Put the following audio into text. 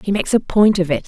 He makes a point of it